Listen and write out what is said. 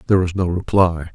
There was no reply.